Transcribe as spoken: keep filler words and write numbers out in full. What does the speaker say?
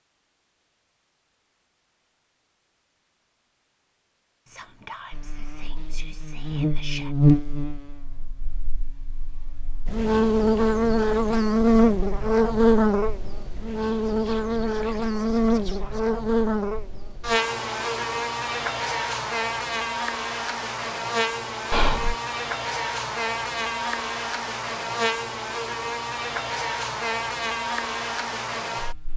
Sometimes the things you see in the shadow.